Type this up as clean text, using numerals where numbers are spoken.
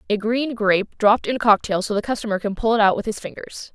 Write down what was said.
A green grape dropped in a cocktail so the customer can pull it out with his fingers.